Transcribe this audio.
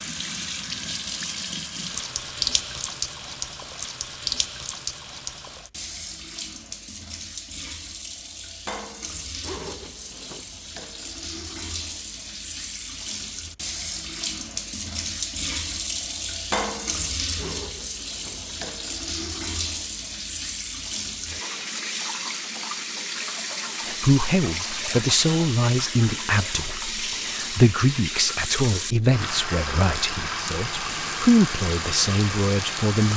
who held that the soul lies in the abdomen. The Greeks at all events were right, he thought, who employed the same word for the